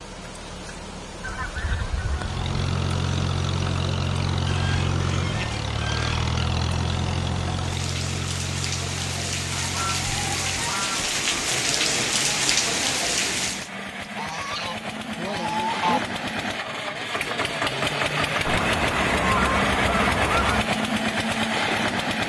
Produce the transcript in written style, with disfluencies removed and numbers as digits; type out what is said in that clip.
(no speech)